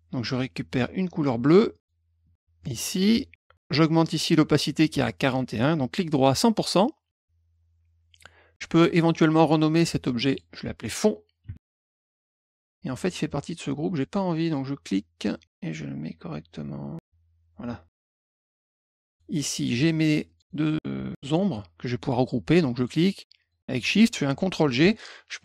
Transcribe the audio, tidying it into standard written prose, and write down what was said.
Donc je récupère une couleur bleue, ici, j'augmente ici l'opacité qui est à 41, donc clic droit à 100%. Je peux éventuellement renommer cet objet, je l'ai appelé fond. Et en fait il fait partie de ce groupe, j'ai pas envie, donc je clique et je le mets correctement. Voilà. Ici j'ai mes deux ombres que je vais pouvoir regrouper, donc je clique, avec Shift, je fais un CTRL-G, je